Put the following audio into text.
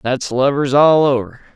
That's lovers all over.